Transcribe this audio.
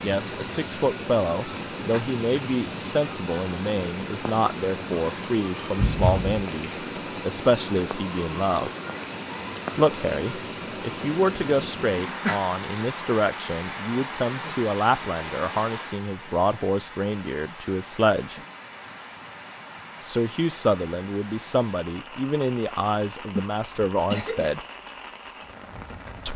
Yes, a 6-foot fellow, though he may be sensible in the main, is not therefore free from small vanities, especially if he be in love. Look, Harry, if you were to go straight on in this direction, you would come to a Laplander harnessing his broad-horsed reindeer to his sledge. Sir Hugh Sutherland would be somebody, even in the eyes of the Master of Arnstead.